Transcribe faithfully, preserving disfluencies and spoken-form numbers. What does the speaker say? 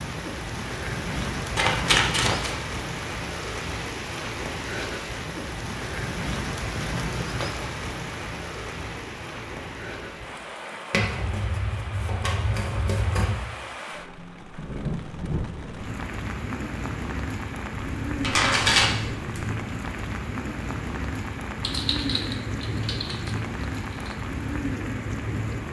(no speech)